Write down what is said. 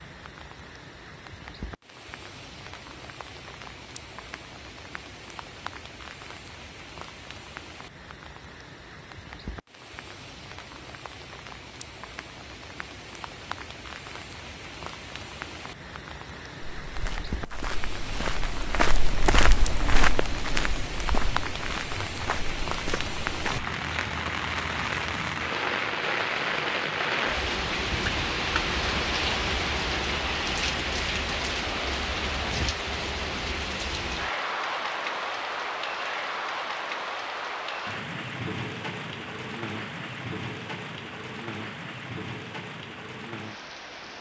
(no speech)